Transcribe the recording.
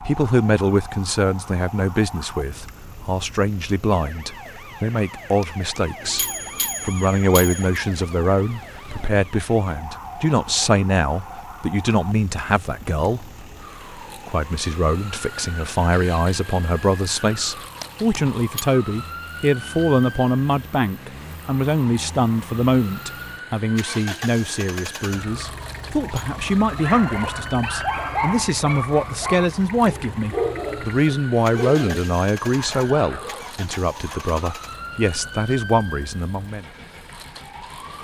People who meddle with concerns they have no business with are strangely blind. They make odd mistakes, from running away with notions of their own, prepared beforehand. "Do not say now that you do not mean to have that girl," cried Mrs. Rowland, fixing her fiery eyes upon her brother's face. Fortunately for Toby, he had fallen upon a mud bank and was only stunned for the moment, having received no serious bruises. "Thought perhaps you might be hungry, Mr. Stubbs, and this is some of what the skeleton's wife gave me." "The reason why Rowland and I agree so well," interrupted the brother. "Yes, that is one reason among many."